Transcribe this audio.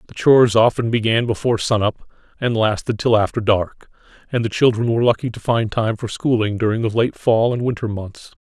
The chores often began before sunup and lasted till after dark, and the children were lucky to find time for schooling during the late fall and winter months.